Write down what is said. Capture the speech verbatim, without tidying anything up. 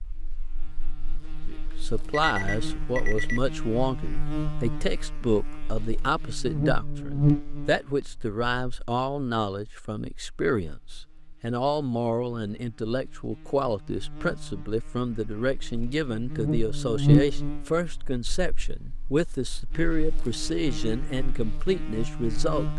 supplies what was much wanted, a textbook of the opposite doctrine, that which derives all knowledge from experience, and all moral and intellectual qualities principally from the direction given to the association. First conception, with the superior precision and completeness result